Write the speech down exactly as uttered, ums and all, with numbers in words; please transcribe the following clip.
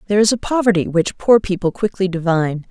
There is a poverty which poor people quickly divine,